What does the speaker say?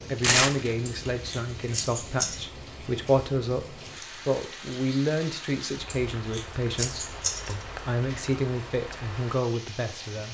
Every now and again the sledge sank in a soft patch, which Otto thought, "We learn to treat such occasions with patience. I am exceedingly fit and can go with the best of them."